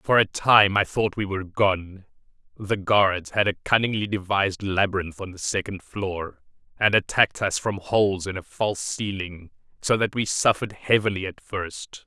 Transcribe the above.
For a time I thought we were gone. The guards had a cunningly devised labyrinth on the second floor, and attacked us from holes in a false ceiling, so that we suffered heavily at first.